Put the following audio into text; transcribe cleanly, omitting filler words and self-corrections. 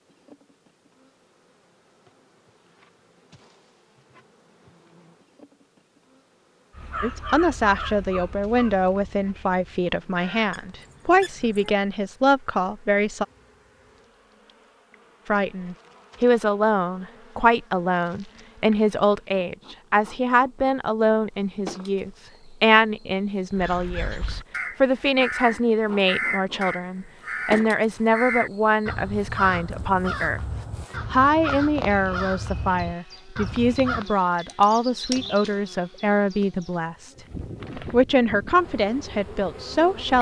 On the sash of the open window within 5 feet of my hand. Twice he began his love call, very soft. Frightened. He was alone, quite alone, in his old age, as he had been alone in his youth and in his middle years. For the phoenix has neither mate nor children, and there is never but one of his kind upon the earth. High in the air rose the fire, diffusing abroad all the sweet odors of Araby the Blessed, which in her confidence had built so shallow